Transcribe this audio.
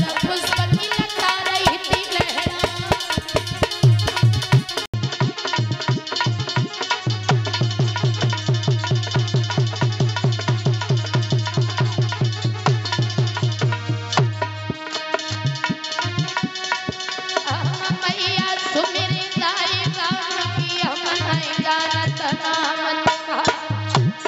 (no speech)